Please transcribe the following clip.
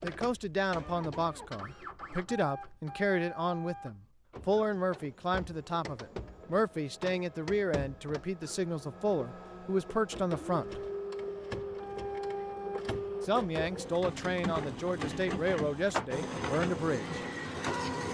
They coasted down upon the boxcar, picked it up, and carried it on with them. Fuller and Murphy climbed to the top of it, Murphy staying at the rear end to repeat the signals of Fuller, who was perched on the front. Some Yanks stole a train on the Georgia State Railroad yesterday and burned a bridge.